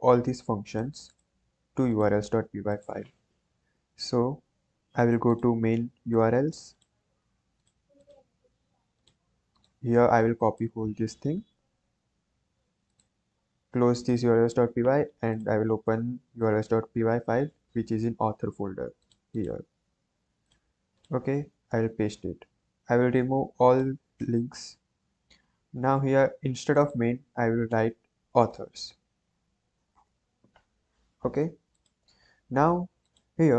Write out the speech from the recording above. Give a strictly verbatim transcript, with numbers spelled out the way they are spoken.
all these functions to urls.py file. So I will go to main U R Ls. Here I will copy whole this thing, close this urls.py, and I will open urls.py file which is in author folder here. Okay, I will paste it. I will remove all links. Now here instead of main I will write authors. Okay, now here